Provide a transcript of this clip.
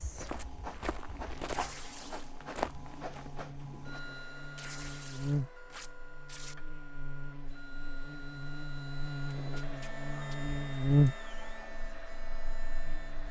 (no speech)